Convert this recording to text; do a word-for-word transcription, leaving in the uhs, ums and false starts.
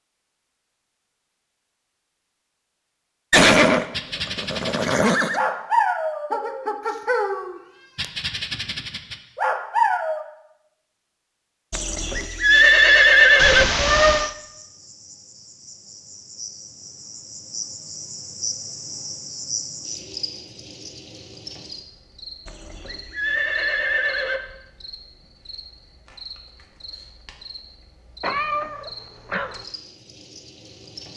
(no speech)